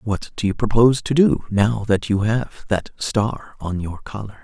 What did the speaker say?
What do you propose to do now that you have that star on your collar?